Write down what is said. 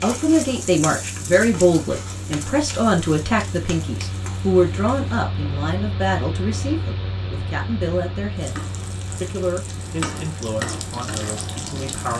Out from the gate they marched, very boldly, and pressed on to attack the Pinkies, who were drawn up in line of battle to receive them, with Captain Bill at their head. In particular, his influence upon her was equally powerful